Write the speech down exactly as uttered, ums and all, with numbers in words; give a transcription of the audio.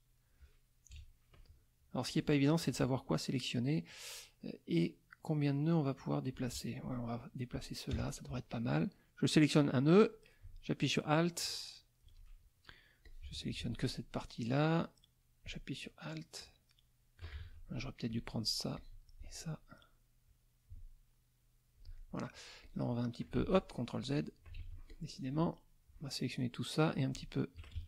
Alors ce qui n'est pas évident, c'est de savoir quoi sélectionner et combien de nœuds on va pouvoir déplacer. Ouais, on va déplacer cela, ça devrait être pas mal. Je sélectionne un nœud, j'appuie sur Alt, je sélectionne que cette partie-là, j'appuie sur Alt, j'aurais peut-être dû prendre ça et ça. Voilà, là on va un petit peu, hop, contrôle Z, décidément, on va sélectionner tout ça et un petit peu